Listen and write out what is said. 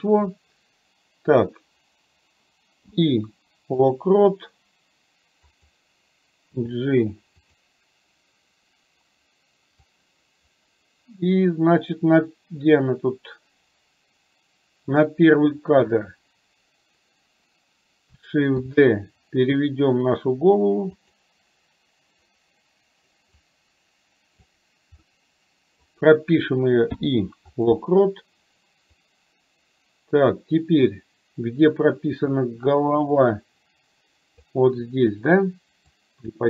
вещество. Так. И lockrot G. И, значит, где она тут? На первый кадр. Shift-D. Переведем нашу голову. Пропишем ее и lockrot. Так, теперь, где прописана голова? Вот здесь, да?